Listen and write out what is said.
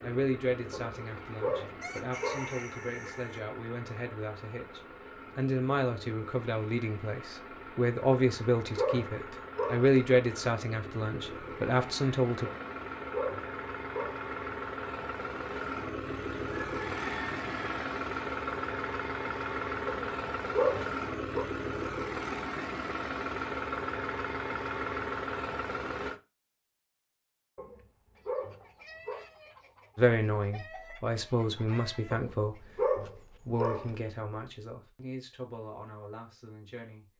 I really dreaded starting after lunch, but after some trouble to break the sledge out, we went ahead without a hitch, and in a mile or two recovered our leading place, with obvious ability to keep it. I really dreaded starting after lunch, but after some trouble to... very annoying, but I suppose we must be thankful when we can get our marches off. We faced trouble on our last southern journey,